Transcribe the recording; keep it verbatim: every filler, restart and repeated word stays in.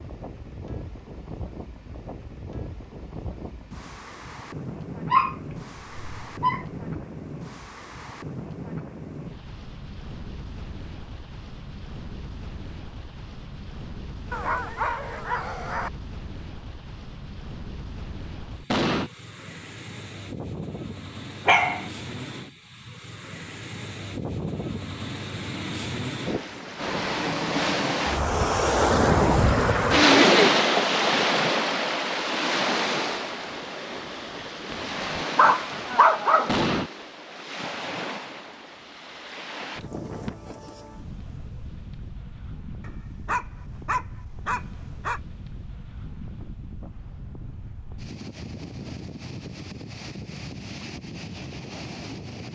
(no speech)